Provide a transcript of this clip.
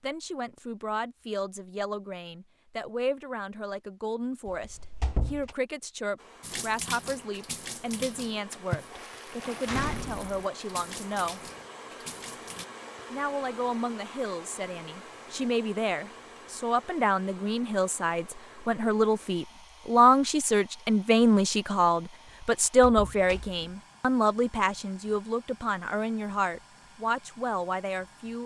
Then she went through broad fields of yellow grain that waved around her like a golden forest. Here crickets chirped, grasshoppers leaped, and busy ants worked, but they could not tell her what she longed to know. "Now will I go among the hills," said Annie. "She may be there." So up and down the green hillsides went her little feet. Long she searched, and vainly she called, but still no fairy came. Unlovely passions you have looked upon are in your heart. Watch well why they are few